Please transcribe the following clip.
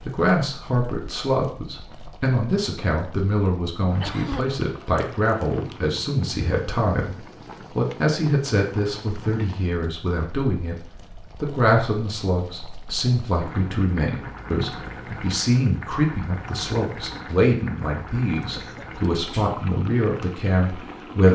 The grass harbored slugs, and on this account the miller was going to replace it by gravel as soon as he had time. But as he had said this for 30 years without doing it, the grass and the slugs seemed likely to remain. Others could be seen creeping up the slopes, laden like thieves, to a spot in the rear of the camp